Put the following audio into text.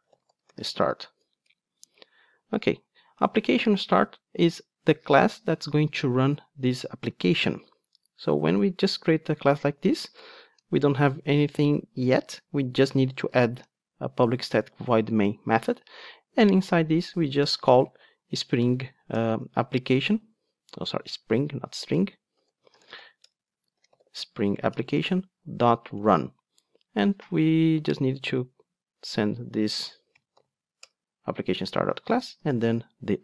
start. Okay, application start is the class that's going to run this application. So when we just create a class like this, we don't have anything yet. We just need to add a public static void main method, and inside this we just call Spring application. Oh, sorry, Spring, not string. Spring application dot run, and we just need to send this application start.class and then the